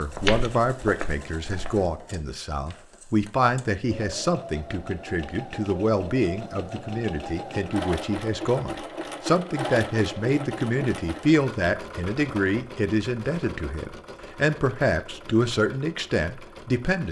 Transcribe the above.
one of our brickmakers has gone in the South, we find that he has something to contribute to the well-being of the community into which he has gone. Something that has made the community feel that, in a degree, it is indebted to him, and perhaps, to a certain extent, dependent